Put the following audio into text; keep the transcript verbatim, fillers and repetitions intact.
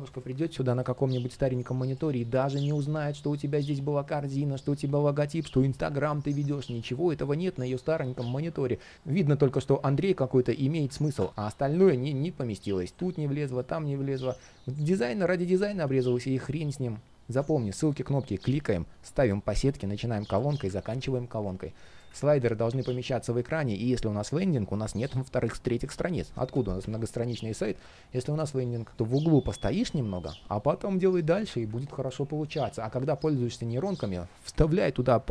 Девушка придет сюда на каком-нибудь стареньком мониторе и даже не узнает, что у тебя здесь была корзина, что у тебя логотип, что Инстаграм ты ведешь. Ничего этого нет на ее стареньком мониторе. Видно только, что Андрей какой-то имеет смысл, а остальное не, не поместилось. Тут не влезло, там не влезло. Дизайн ради дизайна обрезался, и хрень с ним. Запомни, ссылки, кнопки кликаем, ставим по сетке, начинаем колонкой, заканчиваем колонкой. Слайдеры должны помещаться в экране, и если у нас лендинг, у нас нет вторых, третьих страниц. Откуда у нас многостраничный сайт? Если у нас лендинг, то в углу постоишь немного, а потом делай дальше, и будет хорошо получаться. А когда пользуешься нейронками, вставляй туда